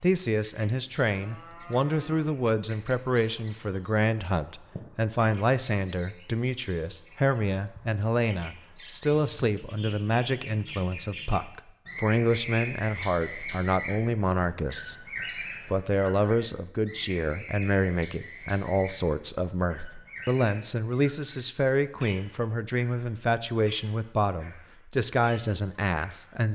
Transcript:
Theseus and his train wander through the woods in preparation for the grand hunt, and find Lysander, Demetrius, Hermia, and Helena still asleep under the magic influence of Puck. For Englishmen at heart are not only monarchists, but they are lovers of good cheer and merrymaking and all sorts of mirth. Bellenden releases his fairy queen from her dream of infatuation with Bottom, disguised as an ass, and